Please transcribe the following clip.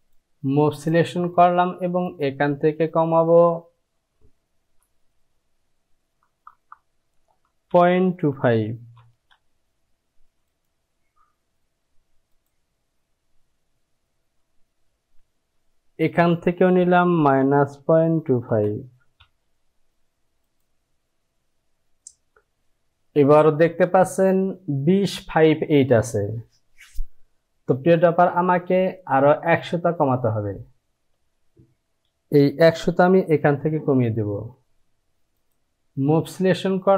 move selection করলাম এবং এখান থেকে কমাবো 0.25 এখান থেকেও নিলাম -0.25 এবার দেখতে পাচ্ছেন 20.58 আছে তো প্রিয় ড্রপার আমাকে আরো 100টা কমাতে হবে এই 100টা আমি এখান থেকে কমিয়ে দেব মুভ সিলেকশন